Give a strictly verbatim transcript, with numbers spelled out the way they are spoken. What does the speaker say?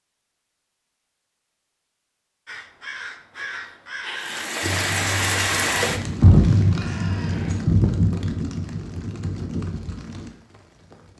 (no speech)